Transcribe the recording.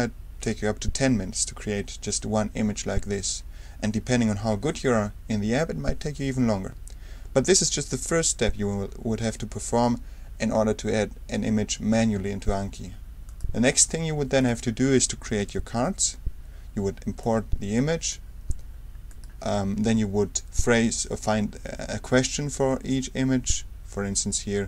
It take you up to 10 minutes to create just one image like this, and depending on how good you are in the app, it might take you even longer. But this is just the first step you would have to perform in order to add an image manually into Anki. The next thing you would then have to do is to create your cards. You would import the image, then you would find a question for each image. For instance, here